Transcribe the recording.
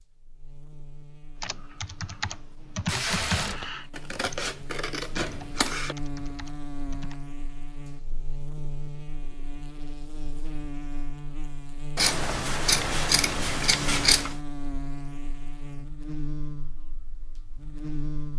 (no speech)